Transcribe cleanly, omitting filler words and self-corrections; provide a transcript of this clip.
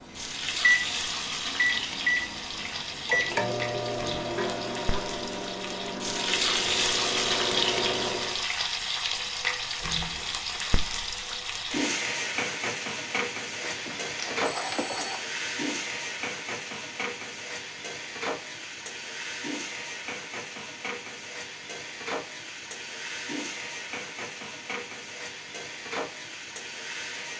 (no speech)